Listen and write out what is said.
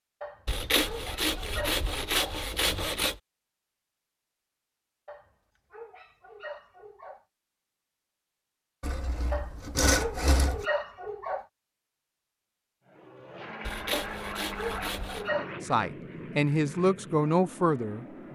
Sight, and his looks go no further